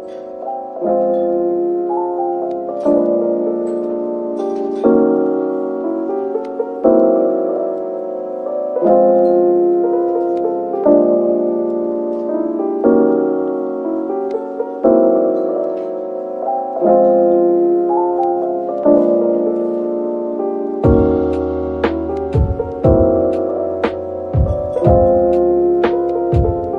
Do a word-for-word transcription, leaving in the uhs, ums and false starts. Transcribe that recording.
(no speech)